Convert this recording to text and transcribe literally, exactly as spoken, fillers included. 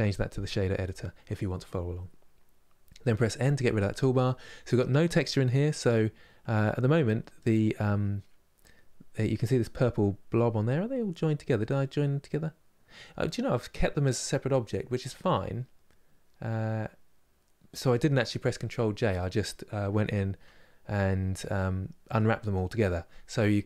change that to the shader editor if you want to follow along. Then press N to get rid of that toolbar. So we've got no texture in here. So uh, at the moment, the um, you can see this purple blob on there. Are they all joined together? Did I join them together? Uh, do you know, I've kept them as a separate object, which is fine. Uh, so I didn't actually press Control J. I just uh, went in and um, unwrapped them all together. So you